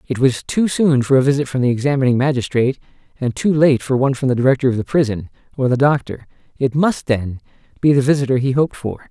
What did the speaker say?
It was too soon for a visit from the examining magistrate, and too late for one from the director of the prison, or the doctor. It must, then, be the visitor he hoped for.